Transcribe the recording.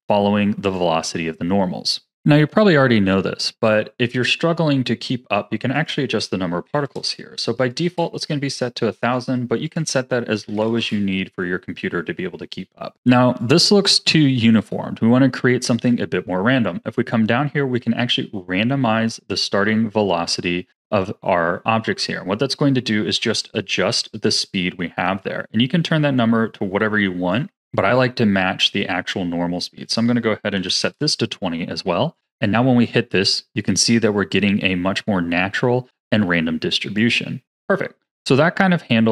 following the velocity of the normals. Now, you probably already know this, but if you're struggling to keep up, you can actually adjust the number of particles here. So by default, it's going to be set to 1,000, but you can set that as low as you need for your computer to be able to keep up. Now, this looks too uniformed. We want to create something a bit more random. If we come down here, we can actually randomize the starting velocity of our objects here. And what that's going to do is just adjust the speed we have there. And you can turn that number to whatever you want, but I like to match the actual normal speed. So I'm going to go ahead and just set this to 20 as well. And now when we hit this, you can see that we're getting a much more natural and random distribution. Perfect. So that kind of handles